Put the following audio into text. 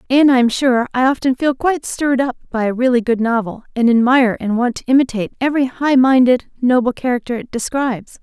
And I'm sure I often feel quite stirred up by a really good novel and admire and want to imitate every high-minded, noble character it describes.